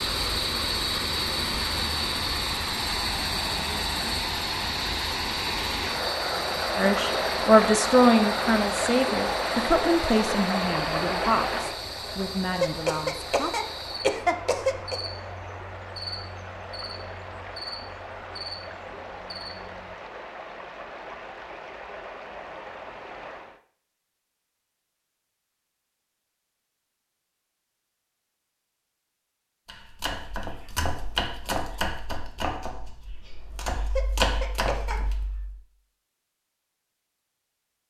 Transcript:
or of destroying Colonel Saber. The footman placed in her hand a little box with Madame de Lisle's coffee.